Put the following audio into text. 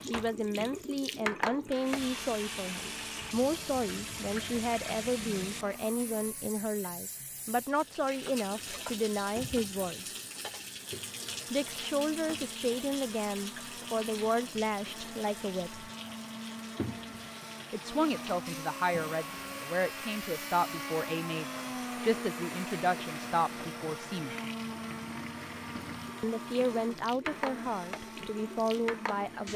She was immensely and unfeignedly sorry for him. More sorry than she had ever been for anyone in her life, but not sorry enough to deny his words. Dick's shoulders straightened again, for the words lashed like a whip. It swung itself into the higher register, where it came to a stop before A major, just as the introduction stopped before C major. And the fear went out of her heart to be followed by a